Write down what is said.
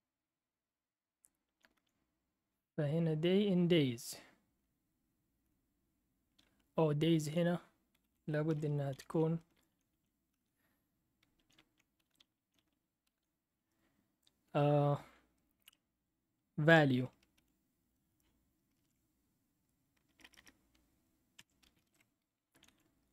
فهنا day in days أو days هنا لابد إنها تكون value